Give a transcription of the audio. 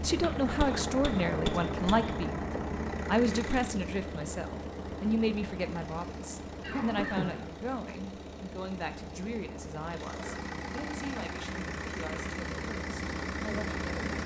But you don't know how extraordinarily one can like being with you. I was depressed and adrift myself, and you made me forget my bother. And then I found out you were going, and going back to dreariness as I was. It didn't seem like it should be worth 2 hours to take at first. I left you there.